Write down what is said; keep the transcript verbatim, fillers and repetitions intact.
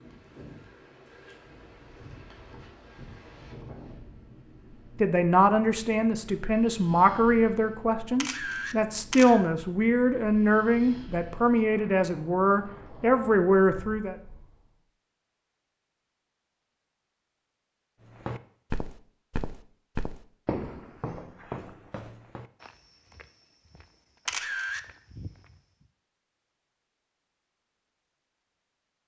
Did they not understand the stupendous mockery of their questions? That stillness, weird, unnerving, that permeated, as it were, everywhere through that.